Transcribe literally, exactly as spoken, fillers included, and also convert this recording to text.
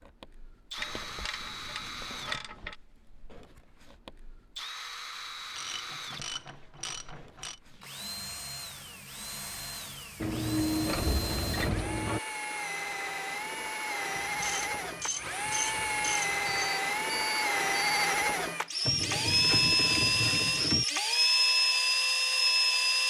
(no speech)